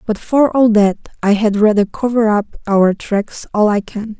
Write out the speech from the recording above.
But for all that, I had rather cover up our tracks all I can.